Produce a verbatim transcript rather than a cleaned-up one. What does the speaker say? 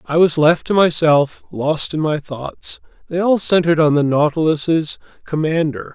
I was left to myself, lost in my thoughts. They all centered on the Nautilus's commander,